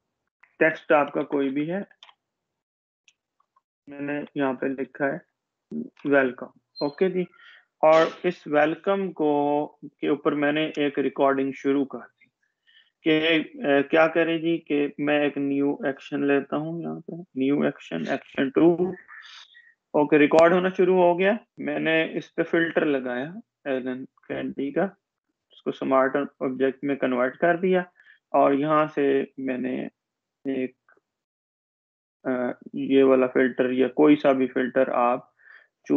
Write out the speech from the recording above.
Text आपका कोई भी है, मैंने यहाँ पे लिखा है वेलकम। ओके जी, और इस वेलकम को के ऊपर मैंने एक रिकॉर्डिंग शुरू कर दी कि क्या करें जी कि मैं एक न्यू एक्शन लेता हूँ, यहाँ पे new action, action 2। Okay, record होना शुरू हो गया। मैंने इस पे फिल्टर लगाया एलन कैंडी का, उसको स्मार्ट ऑब्जेक्ट में कन्वर्ट कर दिया, और यहाँ से मैंने एक ये वाला फिल्टर या कोई सा भी फिल्टर आप